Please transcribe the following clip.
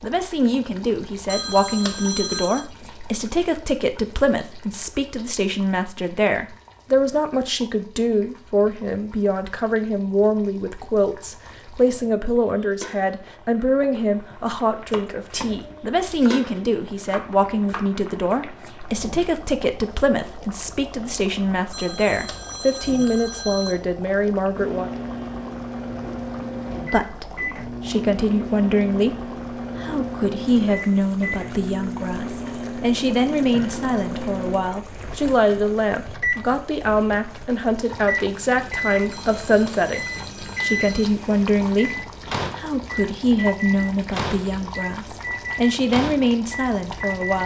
"The best thing you can do," he said, walking with me to the door, "is to take a ticket to Plymouth and speak to the station master there." There was not much she could do for him beyond covering him warmly with quilts, placing a pillow under his head, and brewing him a hot drink of tea. "The best thing you can do," he said, walking with me to the door, "is to take a ticket to Plymouth and speak to the station master there." 15 minutes longer did Mary Margaret want. "But," she continued wonderingly, "how could he have known about the young grass?" And she then remained silent for a while. She lighted a lamp, got the almanac, and hunted out the exact time of sunsetting. She continued wonderingly, "How could he have known about the young grass?" And she then remained silent for a while.